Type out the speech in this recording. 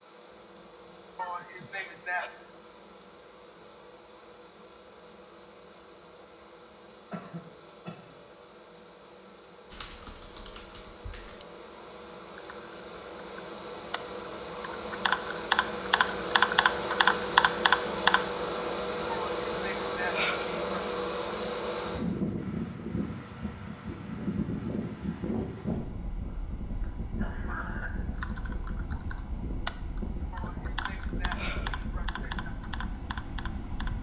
His name is Nat.